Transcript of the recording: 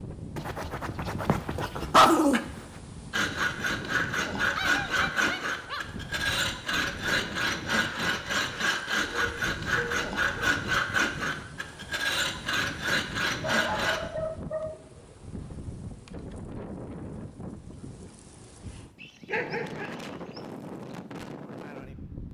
(no speech)